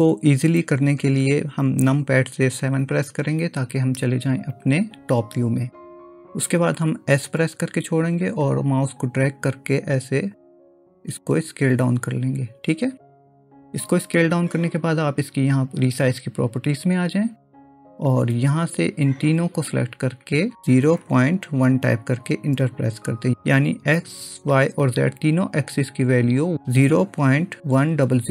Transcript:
तो ईजिली करने के लिए हम नमपैड से 7 प्रेस करेंगे ताकि हम चले जाएं अपने टॉप व्यू में। उसके बाद हम S प्रेस करके छोड़ेंगे और माउस को ड्रैग करके ऐसे इसको स्केल डाउन कर लेंगे। ठीक है, इसको स्केल डाउन करने के बाद आप इसकी यहाँ रीसाइज की प्रॉपर्टीज़ में आ जाएं और यहाँ से इन तीनों को सिलेक्ट करके 0.1 टाइप करके इंटर प्रेस कर दें, यानी X, Y और Z तीनों एक्सिस की वैल्यू 0.100